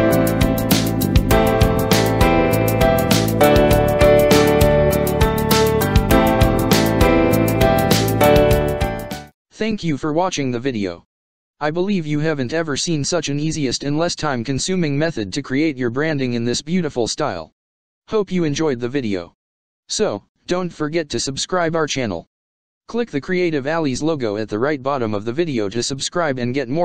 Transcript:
Thank you for watching the video. I believe you haven't ever seen such an easiest and less time-consuming method to create your branding in this beautiful style. Hope you enjoyed the video. So, don't forget to subscribe our channel. Click the Creative Alleys logo at the right bottom of the video to subscribe and get more